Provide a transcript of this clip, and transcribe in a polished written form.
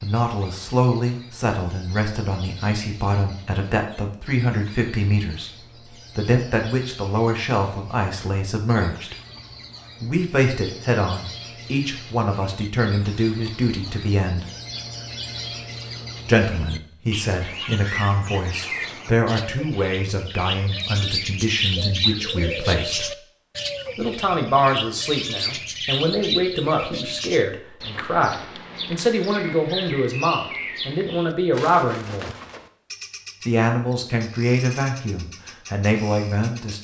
The Nautilus slowly settled and rested on the icy bottom at a depth of 350 meters, the depth at which the lower shelf of ice lay submerged. We faced it head-on, each one of us determined to do his duty to the end. "Gentlemen," he said in a calm voice, "there are 2 ways of dying under the conditions in which we're placed." Little Tommy Barnes was asleep now, and when they waked him up he was scared and cried and said he wanted to go home to his mom and didn't want to be a robber anymore. The animals can create a vacuum, enable a man to